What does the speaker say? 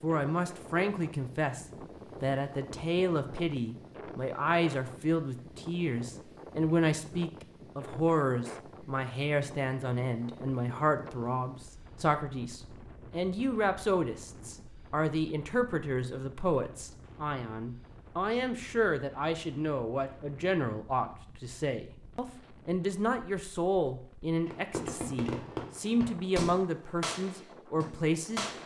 For I must frankly confess that at the tale of pity, my eyes are filled with tears, and when I speak of horrors, my hair stands on end, and my heart throbs. Socrates: And you rhapsodists are the interpreters of the poets. Ion: I am sure that I should know what a general ought to say. And does not your soul, in an ecstasy, seem to be among the persons or places